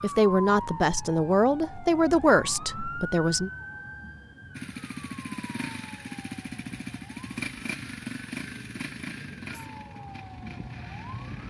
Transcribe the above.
If they were not the best in the world, they were the worst. But there was...